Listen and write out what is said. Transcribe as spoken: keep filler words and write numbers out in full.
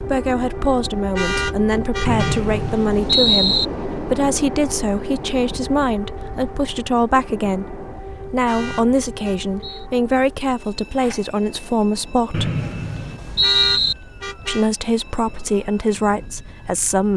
Virgo had paused a moment and then prepared to rake the money to him, but as he did so he changed his mind and pushed it all back again, now, on this occasion, being very careful to place it on its former spot. As to his property and his rights, as some